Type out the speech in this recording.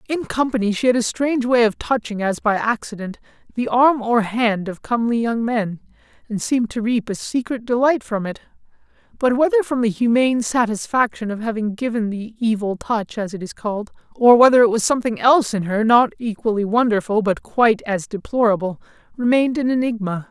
In company she had a strange way of touching, as by accident, the arm or hand of comely young men, and seemed to reap a secret delight from it. But whether from the humane satisfaction of having given the evil touch, as it is called, or whether it was something else in her, not equally wonderful, but quite as deplorable, remained an enigma.